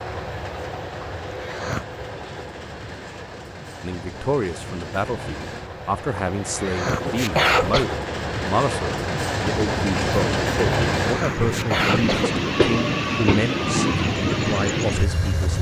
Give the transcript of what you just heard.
Victorious from the battlefield after having slain Demon, Malasur, the old huge bow, what a personal vengeance to a king who meant seeking to deprive of his people's